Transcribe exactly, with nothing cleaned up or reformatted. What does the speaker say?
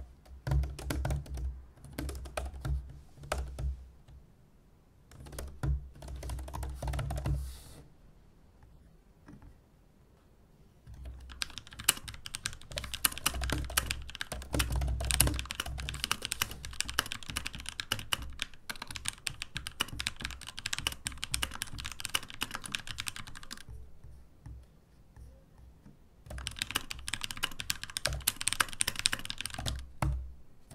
(no speech)